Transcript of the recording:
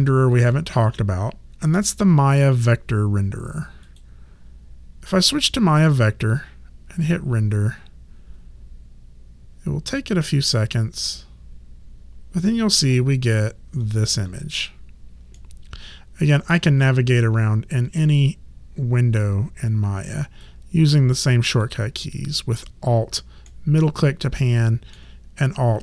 renderer we haven't talked about, and that's the Maya Vector renderer. If I switch to Maya Vector and hit render, it will take it a few seconds, but then you'll see we get this image. Again, I can navigate around in any window in Maya using the same shortcut keys with Alt, middle click to pan, and Alt